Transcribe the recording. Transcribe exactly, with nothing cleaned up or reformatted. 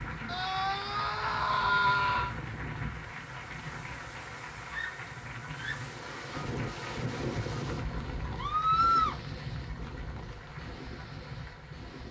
(no speech)